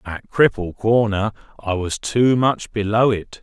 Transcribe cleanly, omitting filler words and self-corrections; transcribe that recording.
At Cripple Corner, I was too much below it.